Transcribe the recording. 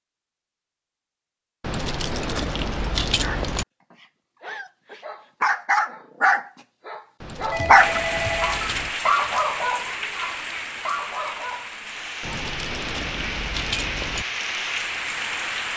(no speech)